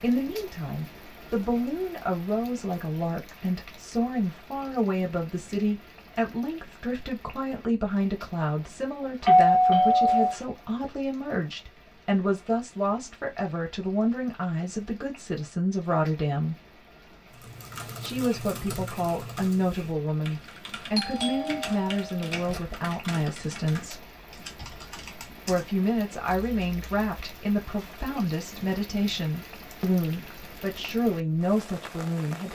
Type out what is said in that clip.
In the meantime, the balloon arose like a lark, and, soaring far away above the city, at length drifted quietly behind a cloud similar to that from which it had so oddly emerged, and was thus lost forever to the wondering eyes of the good citizens of Rotterdam. She was what people call a notable woman, and could manage matters in the world without my assistance. For a few minutes I remained wrapped in the profoundest meditation. But surely no such balloon had